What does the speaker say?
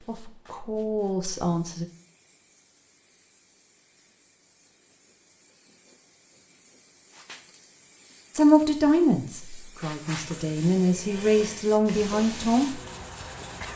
Of course, answered "Some of the diamonds," cried Mr. Damon, as he raced along behind Tom.